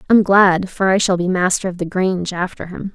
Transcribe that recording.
I'm glad, for I shall be master of the grange after him.